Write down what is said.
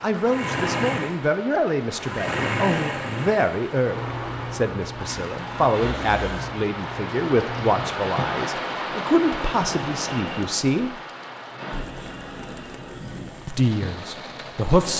"I rose this morning very early, Mr. Bell." "Oh, very early," said Miss Priscilla, following Adam's laden figure with watchful eyes. "Couldn't possibly sleep, you see." Dears, the hoofs